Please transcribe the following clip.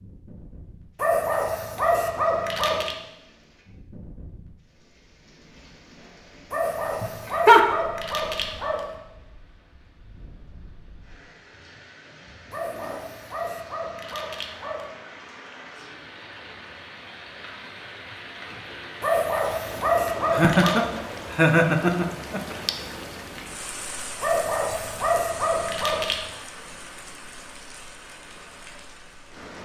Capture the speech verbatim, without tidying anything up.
(no speech)